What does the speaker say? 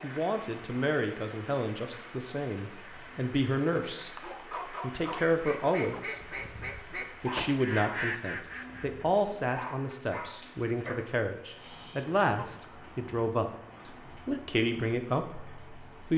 He wanted to marry Cousin Helen just the same, and be her nurse, and take care of her always, but she would not consent. They all sat on the steps waiting for the carriage. At last it drove up. "Let Katy bring it up.